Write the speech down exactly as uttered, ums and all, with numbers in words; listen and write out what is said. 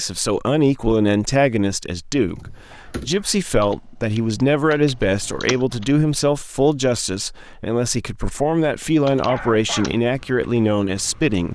of so unequal an antagonist as Duke, Gypsy felt that he was never at his best or able to do himself full justice unless he could perform that feline operation inaccurately known as spitting,